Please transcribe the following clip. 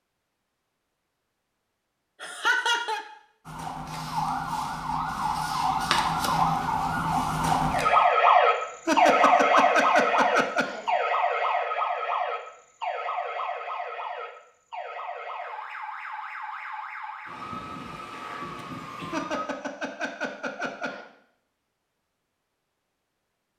(no speech)